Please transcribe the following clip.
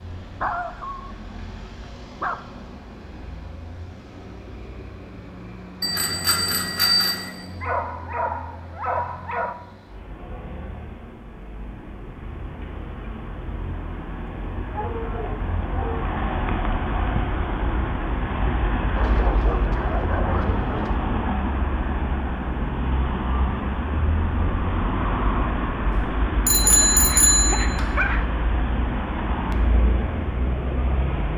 (no speech)